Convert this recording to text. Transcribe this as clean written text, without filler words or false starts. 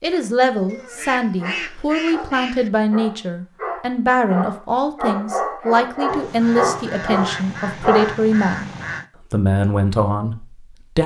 It is level, sandy, poorly planted by nature, and barren of all things likely to enlist the attention of predatory man. The man went on.